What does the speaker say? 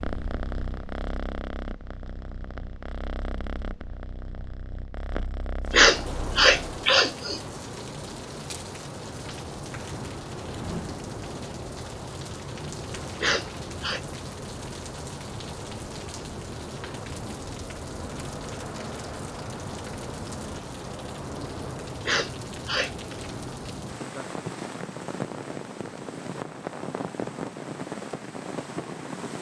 (no speech)